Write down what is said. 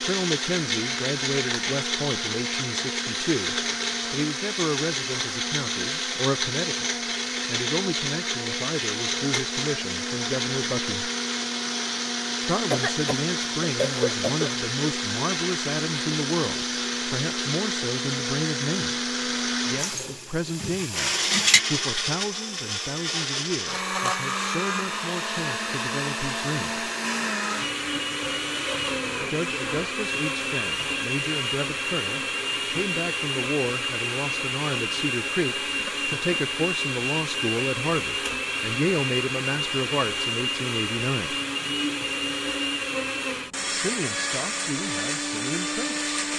Colonel Mackenzie graduated at West Point in 1862, but he was never a resident of the county or of Connecticut, and his only connection with either was through his commission from Governor Buckey. Darwin said that Aunt Spring was one of the most marvelous atoms in the world, perhaps more so than the brain of man, yes, of present-day man, who for thousands and thousands of years has had so much more chance to develop his brain. Judge Augustus H. Fenn, Major and Brevet Colonel, came back from the war having lost an arm at Cedar Creek to take a course in the law school at Harvard, and Yale made him a Master of Arts in 1889. Simeon Stocks even had Simeon Prince.